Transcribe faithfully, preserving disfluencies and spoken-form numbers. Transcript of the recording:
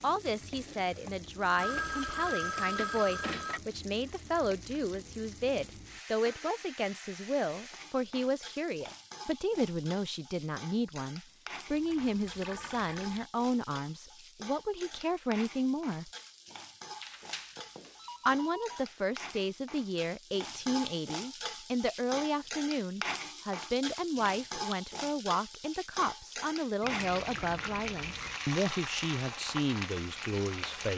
All this he said in a dry, compelling kind of voice, which made the fellow do as he was bid, though it was against his will, for he was curious. But David would know she did not need one. Bringing him his little son in her own arms, what would he care for anything more? On one of the first days of the year eighteen eighty, in the early afternoon, husband and wife went for a walk in the copse on a little hill above Ryelands. What if she had seen those glorious faces